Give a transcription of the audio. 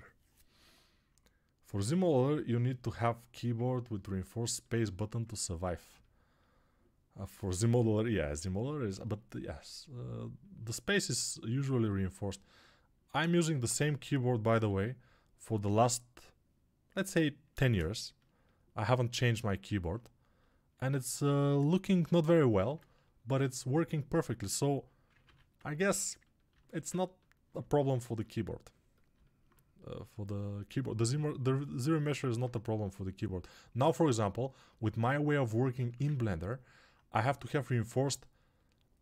For Zimaloader, you need to have keyboard with reinforced space button to survive. For Zimaloader, yeah, Zimaloader is, but yes, the space is usually reinforced. I'm using the same keyboard, by the way, for the last, let's say, 10 years. I haven't changed my keyboard, and it's looking not very well, but it's working perfectly, so I guess it's not a problem for the keyboard. The Zero Mesher is not a problem for the keyboard. Now, for example, with my way of working in Blender, I have to have reinforced